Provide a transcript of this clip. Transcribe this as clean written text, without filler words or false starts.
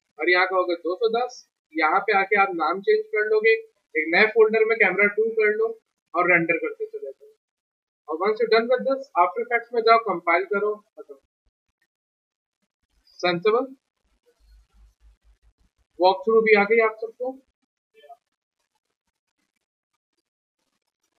और यहाँ का होगा 210। यहाँ पे आके आप नाम चेंज कर लोगे, एक नए फोल्डर में कैमरा 2 कर लो और रेंडर करते चले जाओ। और once you done with this, after effects में जाओ, कंपाइल करो, खत्म। सेंसिबल वॉक थ्रू भी आ गई आप सबको।